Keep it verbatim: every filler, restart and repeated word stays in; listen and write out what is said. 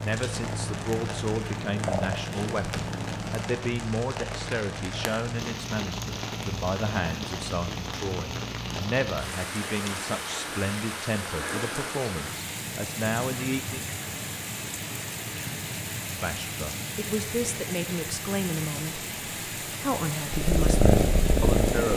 Never since the broadsword became the national weapon had there been more dexterity shown in its management than by the hands of Sergeant Troy, and never had he been in such splendid temper for the performance as now in the evening. Vashta. It was this that made him exclaim in a moment, "How unhappy he must be." Voluntarily